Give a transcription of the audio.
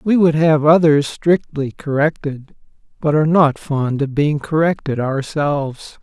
We would have others strictly corrected, but are not fond of being corrected ourselves.